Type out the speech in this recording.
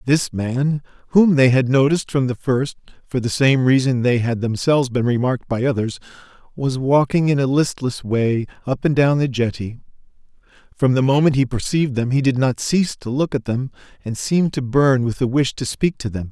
This man, whom they had noticed from the first, for the same reason they had themselves been remarked by others, was walking in a listless way up and down the jetty. From the moment he perceived them, he did not cease to look at them, and seemed to burn with the wish to speak to them.